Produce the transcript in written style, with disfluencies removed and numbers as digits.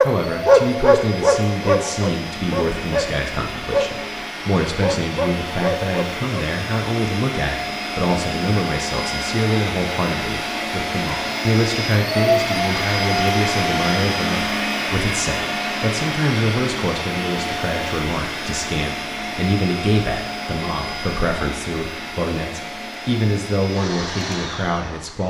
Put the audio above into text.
However, TV personally did seem to be worth these guys' contemplation. More especially in view of the fact that I had come there not only to look at, but also to remember myself sincerely and wholeheartedly with them all. The aristocratic appears to be entirely oblivious of the mire of life, with its set, but sometimes a reverse course for the aristocratic to remark, to scam, and even to gape at the mob for preference through lorgnettes, even as though one were taking the crowd and its squall.